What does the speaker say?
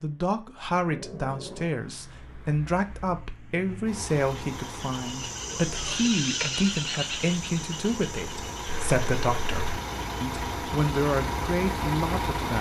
The dog hurried downstairs and dragged up every sail he could find. But he didn't have anything to do with it, said the doctor. When there are a great lot of them,